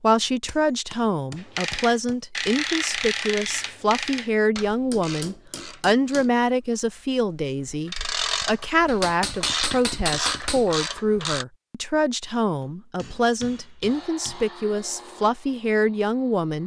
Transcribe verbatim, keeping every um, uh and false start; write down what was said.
While she trudged home, a pleasant, inconspicuous, fluffy-haired young woman, undramatic as a field daisy, a cataract of protest poured through her. She trudged home, a pleasant, inconspicuous, fluffy-haired young woman,